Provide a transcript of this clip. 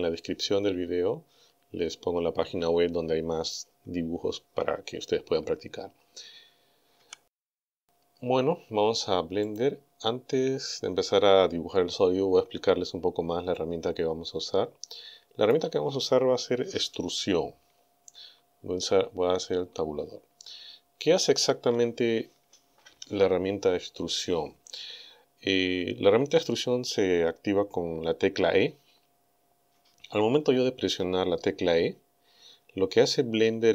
En la descripción del video les pongo la página web donde hay más dibujos para que ustedes puedan practicar. Bueno, vamos a Blender. Antes de empezar a dibujar el sólido voy a explicarles un poco más la herramienta que vamos a usar. La herramienta que vamos a usar va a ser extrusión. Voy a hacer el tabulador. ¿Qué hace exactamente la herramienta de extrusión? La herramienta de extrusión se activa con la tecla E. Al momento yo de presionar la tecla E, lo que hace Blender